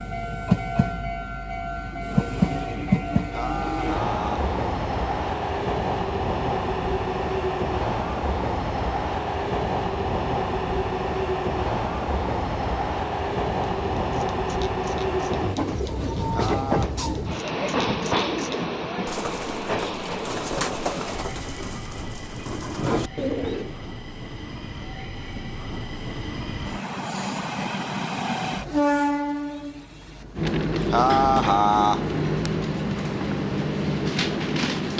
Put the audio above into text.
Haha.